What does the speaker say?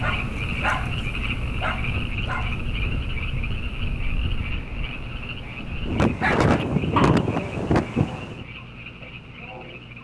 (no speech)